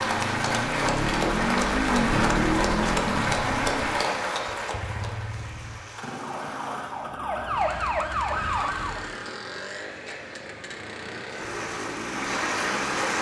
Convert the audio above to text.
(no speech)